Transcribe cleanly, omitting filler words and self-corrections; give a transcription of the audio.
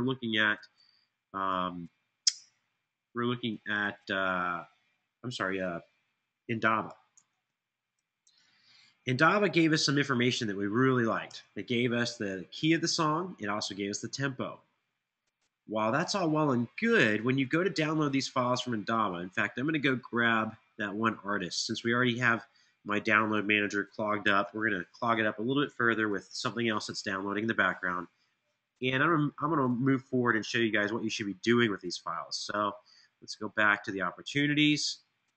looking at Indaba. Indaba gave us some information that we really liked. It gave us the key of the song. It also gave us the tempo. While that's all well and good, when you go to download these files from Indaba, in fact, I'm going to go grab that one artist. Since we already have my download manager clogged up, we're going to clog it up a little bit further with something else that's downloading in the background. And I'm going to move forward and show you guys what you should be doing with these files. So let's go back to the opportunities.